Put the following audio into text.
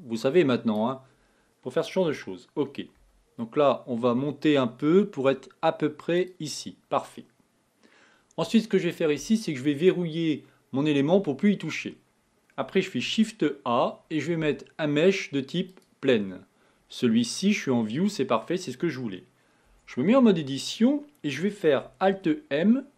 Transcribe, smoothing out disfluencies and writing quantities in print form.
vous savez maintenant, hein, pour faire ce genre de choses. Ok. Donc là, on va monter un peu pour être à peu près ici. Parfait. Ensuite, ce que je vais faire ici, c'est que je vais verrouiller mon élément pour plus y toucher. Après, je fais Shift A et je vais mettre un mesh de type plane. Celui-ci, je suis en View, c'est parfait, c'est ce que je voulais. Je me mets en mode édition et je vais faire Alt M